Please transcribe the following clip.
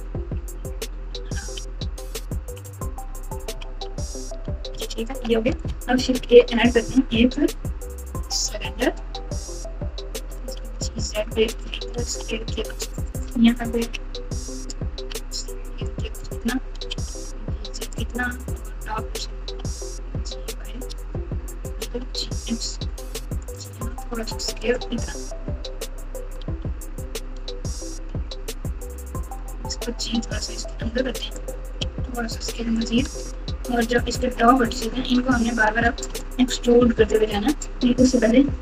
ठीक है, ये हो गया। अब शिफ्ट ए ऐड करते हैं, ए पर सरेंडर यहाँ पे कितना टॉप थोड़ा सा स्केल इसको चेंज थोड़ा सा इसके अंदर करते हैं, थोड़ा सा स्केल मजीद। और जब इसके टॉप वर्टिसेस हैं इनको हमने बार बार अब एक्सट्रूड करते हुए जाना है। उससे पहले